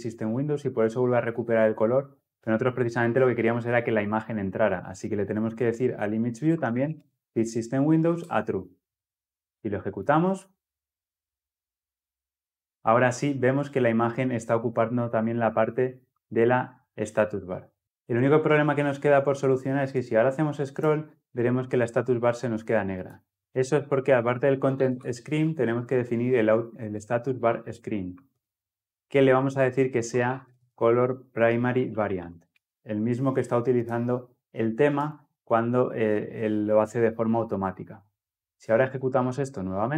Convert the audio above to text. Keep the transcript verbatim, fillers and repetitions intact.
System Windows y por eso vuelve a recuperar el color. Pero nosotros precisamente lo que queríamos era que la imagen entrara. Así que le tenemos que decir al Image View también Fit System Windows a True. Y lo ejecutamos. Ahora sí vemos que la imagen está ocupando también la parte de la status bar. El único problema que nos queda por solucionar es que si ahora hacemos scroll, veremos que la status bar se nos queda negra. Eso es porque aparte del content screen tenemos que definir el, out, el status bar screen, que le vamos a decir que sea color primary variant, el mismo que está utilizando el tema cuando eh, él lo hace de forma automática. Si ahora ejecutamos esto nuevamente,